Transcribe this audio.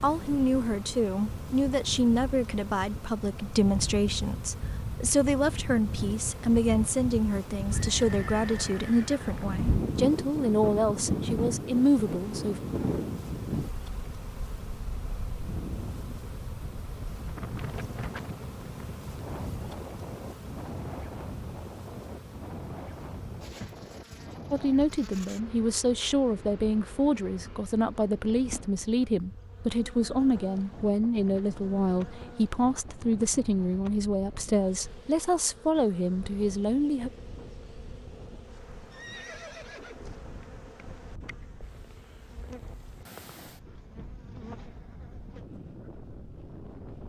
All who knew her, too, knew that she never could abide public demonstrations, so they left her in peace and began sending her things to show their gratitude in a different way. Gentle in all else, she was immovable, so... Hardly noted them then. He was so sure of there being forgeries gotten up by the police to mislead him. But it was on again when, in a little while, he passed through the sitting room on his way upstairs. Let us follow him to his lonely